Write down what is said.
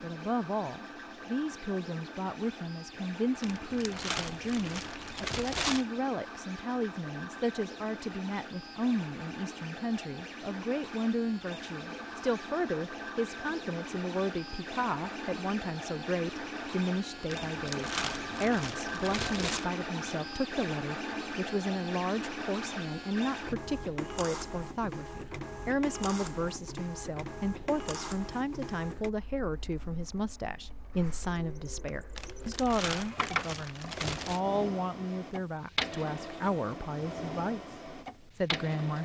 But above all, these pilgrims brought with them as convincing proofs of their journey a collection of relics and talismans such as are to be met with only in Eastern countries, of great wonder and virtue. Still further, his confidence in the worthy Picard, at one time so great, diminished day by day. Aramis, blushing in spite of himself, took the letter, which was in a large, coarse hand and not particular for its orthography. Aramis mumbled verses to himself, and Porthos from time to time pulled a hair or two from his mustache, in sign of despair. His daughter, the governor, and all want me at their backs to ask our pious advice, said the Grand Marshal.